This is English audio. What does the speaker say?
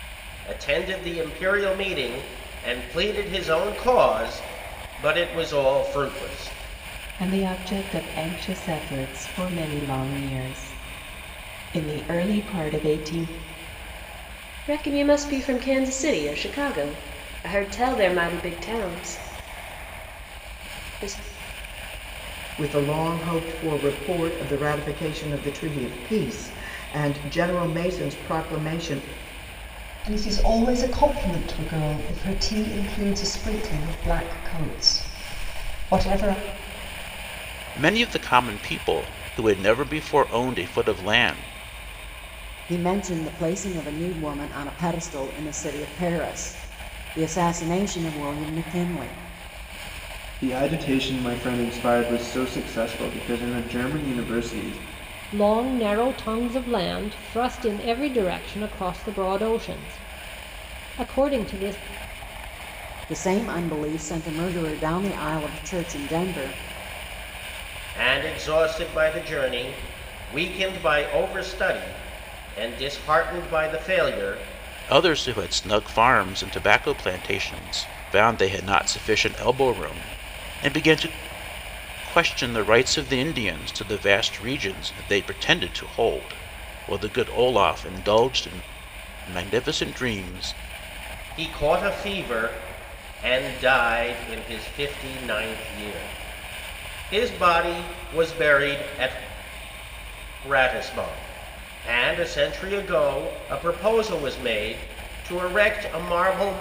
attended the imperial meeting, and pleaded his own cause, but it was all fruitless, and the object of anxious efforts for many long years. In the early part of Reckon you must be from Kansas City or Chicago. I heard tell they're mighty big towns. With the long-hoped-for report of the ratification of the Treaty of Peace and General Mason's proclamation. And it is always a compliment to a girl if her tea includes a sprinkling of black coats. Whatever. Many of the common people who had never before owned a foot of land. He mentioned the placing of a nude woman on a pedestal in the city of Paris, the assassination of William McKinley. The agitation my friend inspired was so successful because in a German university, long, narrow tongues of land thrust in every direction across the broad oceans. According to this, the same unbelief sent a murderer down the aisle of the church in Denver. And exhausted by the journey, weakened by overstudy, and disheartened by the failure, others who had snug farms and tobacco plantations found they had not sufficient elbow room, and began to question the rights of the Indians to the vast regions that they pretended to hold, while the good Olaf indulged in magnificent dreams. He caught a fever and died in his 59th year. His body was buried at Ratisbon, and a century ago a proposal was made to erect a marble